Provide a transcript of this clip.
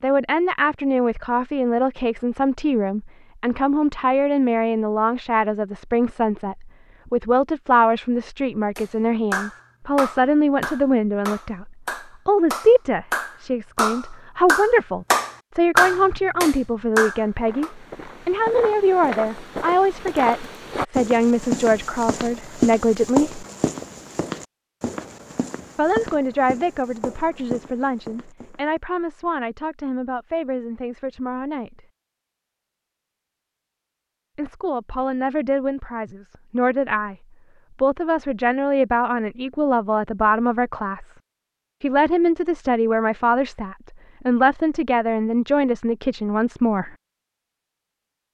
They would end the afternoon with coffee and little cakes in some tea room, and come home tired and merry in the long shadows of the spring sunset, with wilted flowers from the street markets in their hands. Paula suddenly went to the window and looked out. "Oh, Lisita!" she exclaimed. "How wonderful! So you're going home to your own people for the weekend, Peggy? And how many of you are there? I always forget," said young Mrs. George Crawford, negligently. "Fellows going to drive Vic over to the Partridges for luncheon, and I promised Swan I'd talk to him about favors and things for tomorrow night." In school, Paula never did win prizes, nor did I. Both of us were generally about on an equal level at the bottom of our class. He led him into the study where my father sat, and left them together and then joined us in the kitchen once more.